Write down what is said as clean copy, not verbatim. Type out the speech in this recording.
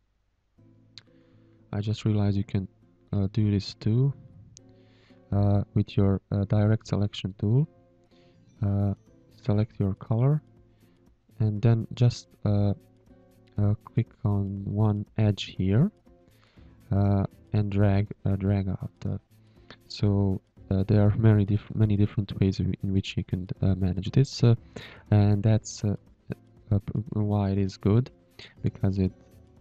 I just realized you can do this too with your direct selection tool. Select your color and then just click on one edge here and drag out. So there are many different ways in which you can manage this, and that's why it is good, because it